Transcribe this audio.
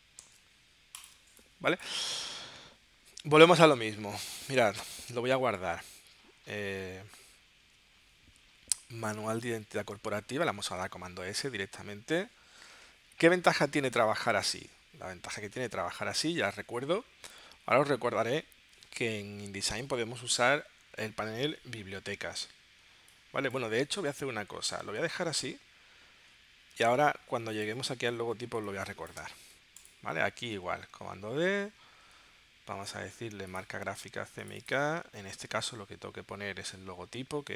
¿Vale? Volvemos a lo mismo. Mirad, lo voy a guardar. Manual de identidad corporativa, le vamos a dar comando S directamente. ¿Qué ventaja tiene trabajar así? La ventaja que tiene trabajar así, ya os recuerdo. Ahora os recordaré que en InDesign podemos usar el panel bibliotecas. ¿Vale? Bueno, de hecho voy a hacer una cosa. Lo voy a dejar así. Y ahora cuando lleguemos aquí al logotipo lo voy a recordar. ¿Vale? Aquí igual, comando D. Vamos a decirle marca gráfica CMYK. En este caso lo que tengo que poner es el logotipo, que